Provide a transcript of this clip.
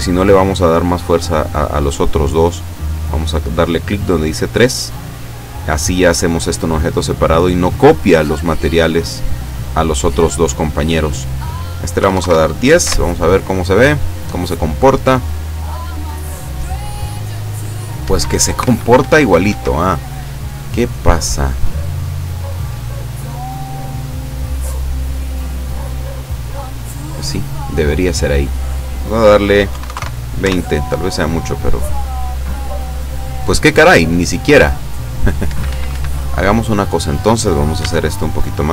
Si no, le vamos a dar más fuerza a los otros dos. Vamos a darle clic donde dice 3. Así ya hacemos esto en objeto separado y no copia los materiales a los otros dos compañeros. A este le vamos a dar 10. Vamos a ver cómo se ve, cómo se comporta. Pues que se comporta igualito. ¿Qué pasa? Pues sí, debería ser ahí. Voy a darle 20, tal vez sea mucho, pero pues qué caray, ni siquiera. Hagamos una cosa entonces, vamos a hacer esto un poquito más.